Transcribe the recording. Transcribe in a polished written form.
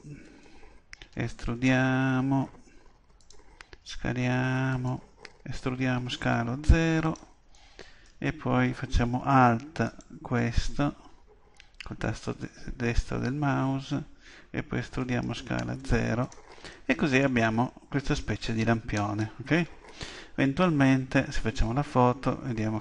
estrudiamo, scaliamo, estrudiamo, scalo 0 e poi facciamo Alt questo col tasto destro del mouse e poi estrudiamo, scala 0 e così abbiamo questa specie di lampione, ok? Eventualmente se facciamo la foto vediamo